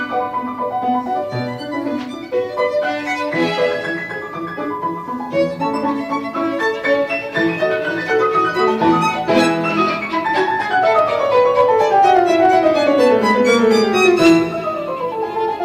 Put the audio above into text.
(no speech)